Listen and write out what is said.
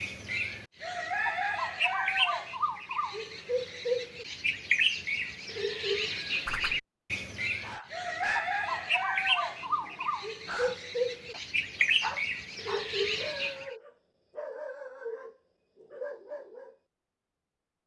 (no speech)